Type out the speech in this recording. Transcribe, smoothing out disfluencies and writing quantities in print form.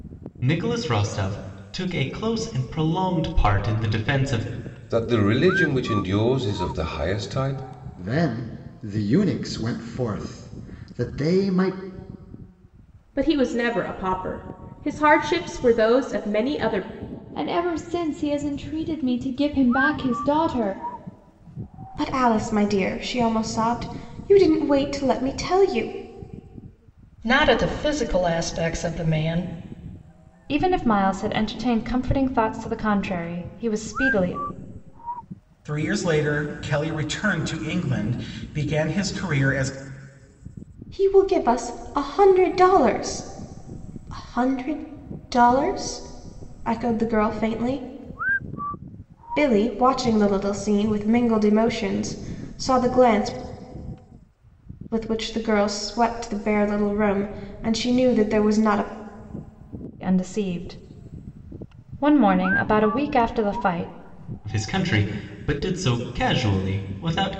Nicholas Rostov took a close and prolonged part in the defense of that the religion which endures is of the highest type. Then the eunuchs went forth, that they might... But he was never a pauper. His hardships were those of many other... And ever since he has entreated me to give him back his daughter. But Alice, my dear, she almost sobbed, you didn't wait to let me tell you. Not at the physical aspects of the man. Even if Miles had entertained comforting thoughts to the contrary, he was speedily... 3 years later, Kelly returned to England, began his career as... He will give us $100. $100? Echoed the girl faintly. Billy, watching the little scene with mingled emotions, saw the glance with which the girl swept the bare little room, and she knew that there was not a... Undeceived. One morning, about a week after the fight, his country, but did so casually, without